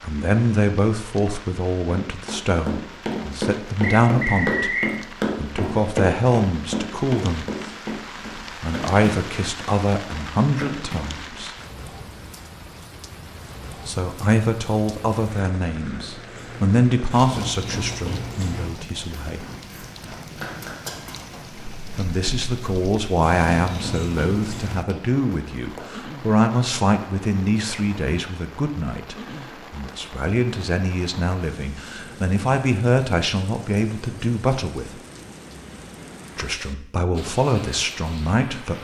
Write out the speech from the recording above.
And then they both forthwithal went to the stone, and set them down upon it, and took off their helms to cool them, and either kissed other 100 times. So either told other their names, and then departed Sir Tristram and rode his way. And this is the cause why I am so loath to have ado with you, for I must fight within these 3 days with a good knight, and as valiant as any is now living, and if I be hurt I shall not be able to do battle with. Tristram, I will follow this strong knight that